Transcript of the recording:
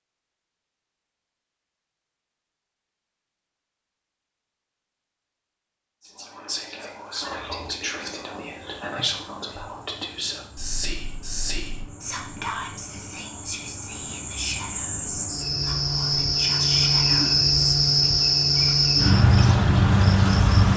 Since you want to say anything more, so I need to truth it in the end, and I shall not allow him to do so. See. Sometimes the things you see in the shadows are more than just shadows.